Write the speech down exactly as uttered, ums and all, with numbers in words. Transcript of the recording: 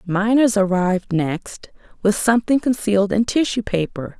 Miners arrived next with something concealed in tissue paper.